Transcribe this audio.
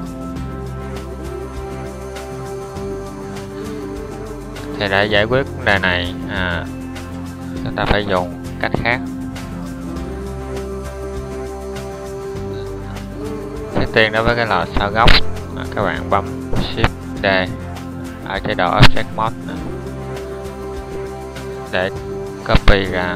Thì để giải quyết vấn đề này chúng ta phải dùng cách khác. Trước tiên đối với cái lò xo góc, các bạn bấm Shift D ở chế độ Object Mode để copy ra